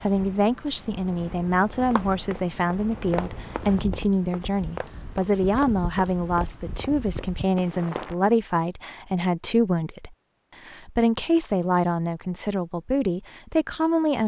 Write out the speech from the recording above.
Having vanquished the enemy, they mounted on horses they found in the field and continued their journey. Basiliamo, having lost but 2 of his companions in this bloody fight, and had 2 wounded. But in case they light on no considerable booty, they commonly